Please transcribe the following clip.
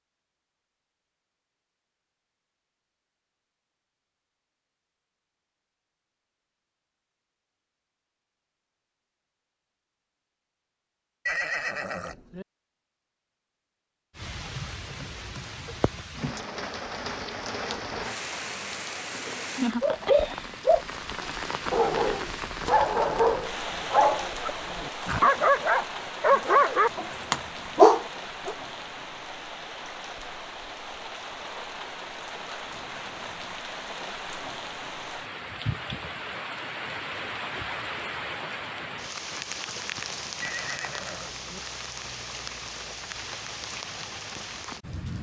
(no speech)